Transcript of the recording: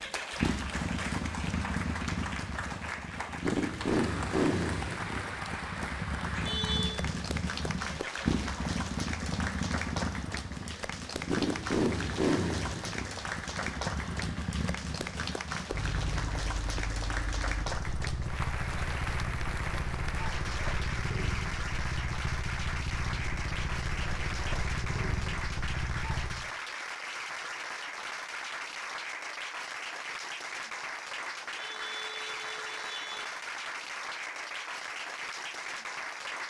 (no speech)